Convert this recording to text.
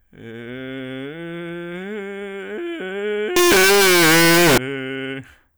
(no speech)